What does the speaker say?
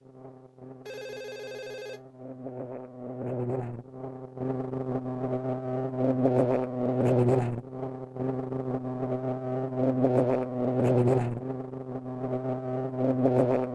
(no speech)